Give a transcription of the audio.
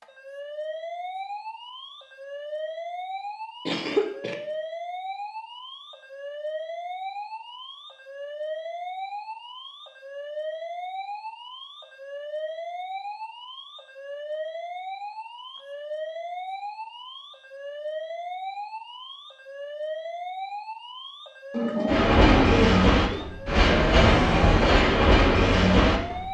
(no speech)